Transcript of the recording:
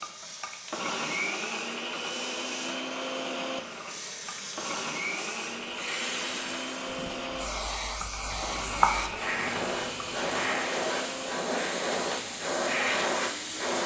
(no speech)